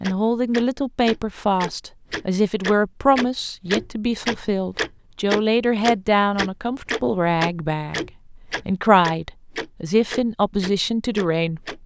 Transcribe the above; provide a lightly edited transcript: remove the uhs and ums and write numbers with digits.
and holding the little paper fast, as if it were a promise yet to be fulfilled, Jo laid her head down on a comfortable rag bag and cried, as if in opposition to the rain.